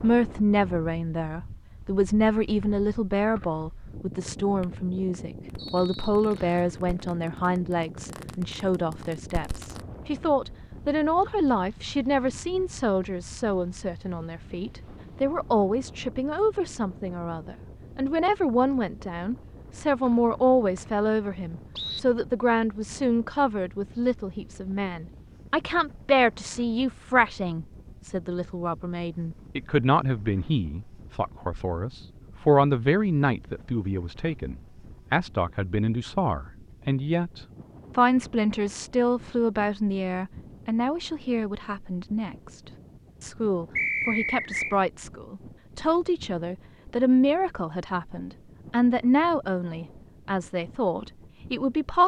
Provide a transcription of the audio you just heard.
Mirth never reigned there. There was never even a little bear ball with the storm for music, while the polar bears went on their hind legs and showed off their steps. She thought that in all her life she had never seen soldiers so uncertain on their feet. They were always tripping over something or other, and whenever one went down, several more always fell over him, so that the ground was soon covered with little heaps of men. "I can't bear to see you fretting," said the little robber maiden. It could not have been he, thought Carthoris, for on the very night that Thuvia was taken, Astok had been in Dusar, and yet... Fine splinters still flew about in the air, and now we shall hear what happened next. School, for he kept a sprite school, told each other that a miracle had happened, and that now only, as they thought, it would be possible